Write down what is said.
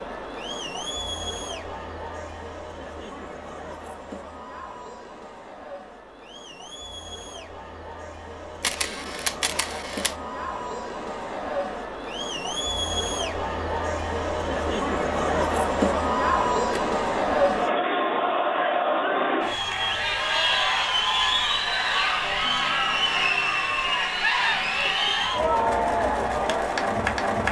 (no speech)